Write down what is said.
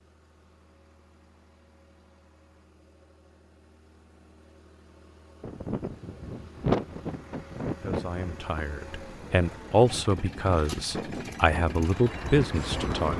Because I am tired, and also because I have a little business to talk